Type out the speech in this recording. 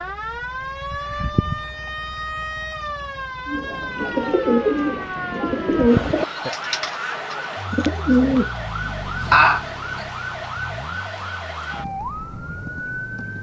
Ah,